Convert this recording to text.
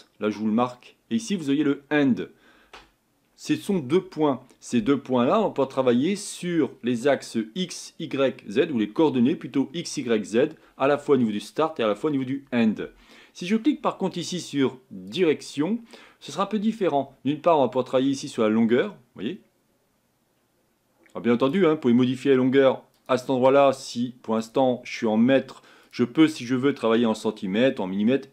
Là, je vous le marque. Et ici, vous voyez le AND. Ce sont 2 points. Ces 2 points-là, on peut travailler sur les axes X, Y, Z, ou les coordonnées plutôt X, Y, Z, à la fois au niveau du start et à la fois au niveau du end. Si je clique par contre ici sur direction, ce sera un peu différent. D'une part, on va pouvoir travailler ici sur la longueur. Vous voyez. Alors, bien entendu, vous pouvez modifier la longueur à cet endroit-là. Si pour l'instant je suis en mètres, je peux, si je veux, travailler en centimètres, en millimètres,